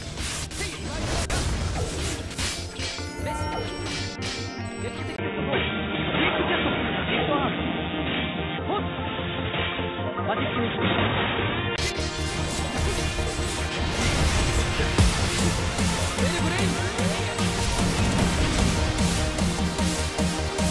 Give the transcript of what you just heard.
(no speech)